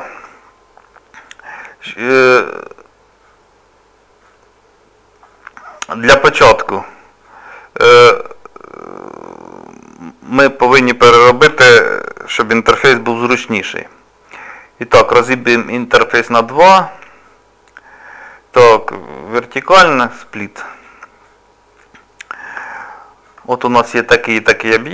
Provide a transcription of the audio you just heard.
Для початку ми повинні переробити, щоб інтерфейс був зручніший. І так, розіб'ємо інтерфейс на 2. Так, вертикально, спліт. От у нас є такий об'єкт.